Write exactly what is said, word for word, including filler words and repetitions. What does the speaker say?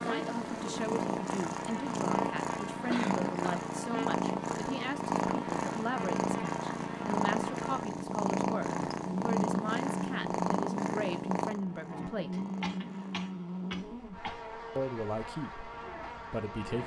quite offered to show what he could do, and did draw a cat, which Friend and Neighbor liked so much that he asked his pupil to elaborate the sketch, and the master copied the scholar's work, for it is Mine's cat that is engraved in Frendenberger's plate. Will I keep, but it be taken